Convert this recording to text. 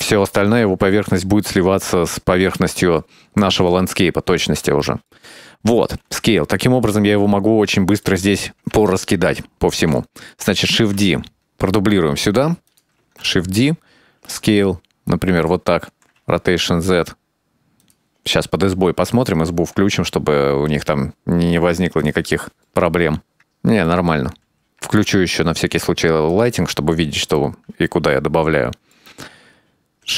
все остальная его поверхность будет сливаться с поверхностью нашего ландскейпа, точности уже. Вот, Scale. Таким образом, я его могу очень быстро здесь пораскидать по всему. Значит, Shift-D. Продублируем сюда. Shift-D. Scale. Например, вот так. Rotation Z. Сейчас под SBO посмотрим. SBO включим, чтобы у них там не возникло никаких проблем. Не, нормально. Включу еще на всякий случай Lighting, чтобы видеть, что и куда я добавляю.